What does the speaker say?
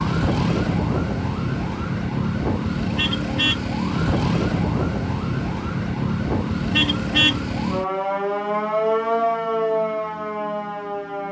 (no speech)